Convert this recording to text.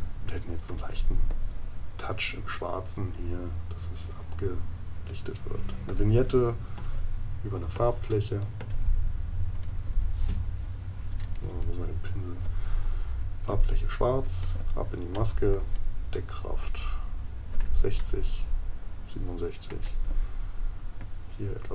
Wir hätten jetzt einen leichten Touch im Schwarzen hier, dass es abgelichtet wird. Eine Vignette über eine Farbfläche. Wo sind wir den Pinsel? Farbfläche schwarz, ab in die Maske, Deckkraft 60, 67, hier etwa